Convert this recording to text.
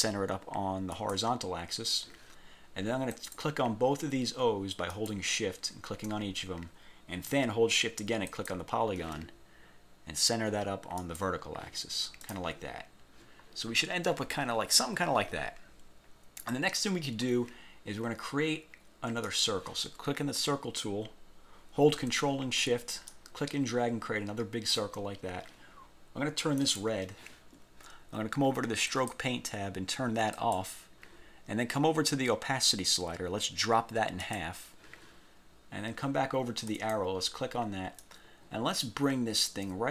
center it up on the horizontal axis. And then I'm going to click on both of these O's by holding Shift and clicking on each of them, and then hold Shift again and click on the polygon and center that up on the vertical axis, kind of like that. So we should end up with something kind of like that. And the next thing we could do is we're going to create another circle. So click on the circle tool, hold Control and Shift, click and drag and create another big circle like that. I'm going to turn this red. I'm going to come over to the Stroke Paint tab and turn that off. And then come over to the opacity slider. Let's drop that in half. And then come back over to the arrow. Let's click on that. And let's bring this thing right